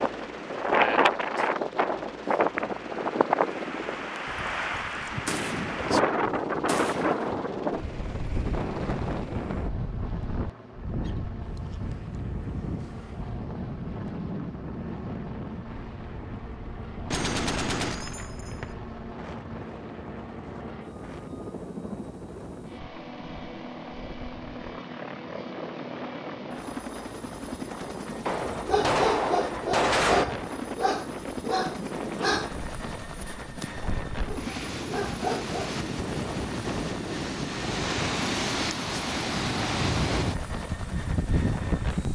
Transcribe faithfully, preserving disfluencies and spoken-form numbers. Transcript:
(no speech)